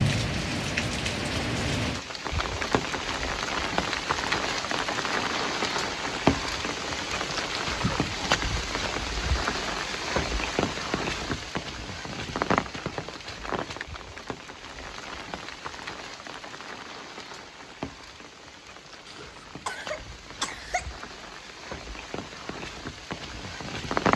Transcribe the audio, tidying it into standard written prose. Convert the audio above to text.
(no speech)